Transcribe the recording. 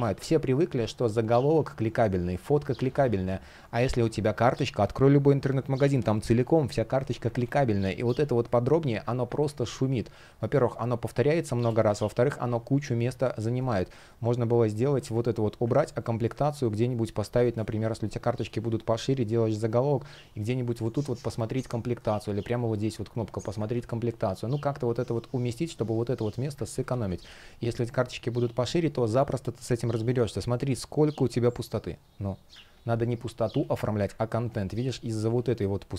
Все привыкли, что заголовок кликабельный, фотка кликабельная. А если у тебя карточка, открой любой интернет-магазин, там целиком вся карточка кликабельная. И вот это вот подробнее, оно просто шумит. Во-первых, оно повторяется много раз, во-вторых, оно кучу места занимает. Можно было сделать вот это вот, убрать, а комплектацию где-нибудь поставить, например, если у тебя карточки будут пошире, делаешь заголовок, и где-нибудь вот тут вот посмотреть комплектацию, или прямо вот здесь вот кнопка посмотреть комплектацию. Ну как-то вот это вот уместить, чтобы вот это вот место сэкономить. Если эти карточки будут пошире, то запросто ты с этим разберешься. Смотри, сколько у тебя пустоты. Ну, надо не пустоту оформлять, а контент. Видишь, из-за вот этой вот пустоты